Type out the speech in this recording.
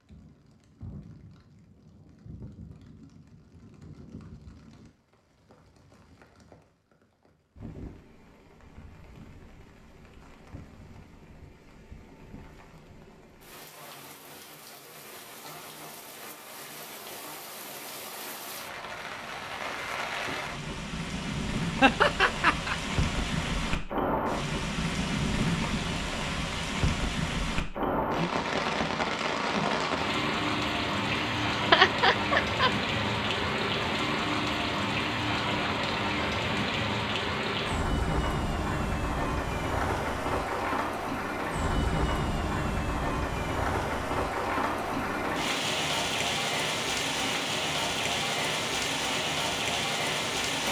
(no speech)